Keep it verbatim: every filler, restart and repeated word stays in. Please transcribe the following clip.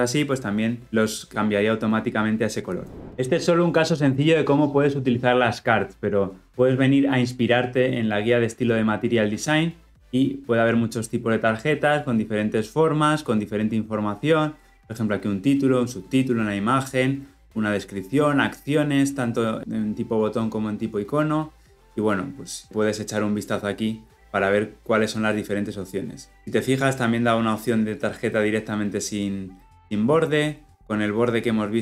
Así pues también los cambiaría automáticamente a ese color. Este es solo un caso sencillo de cómo puedes utilizar las cards, pero puedes venir a inspirarte en la guía de estilo de Material Design y puede haber muchos tipos de tarjetas con diferentes formas, con diferente información. Por ejemplo, aquí un título, un subtítulo, una imagen, una descripción, acciones, tanto en tipo botón como en tipo icono. Y bueno, pues puedes echar un vistazo aquí para ver cuáles son las diferentes opciones. Si te fijas, también da una opción de tarjeta directamente sin, sin borde, con el borde que hemos visto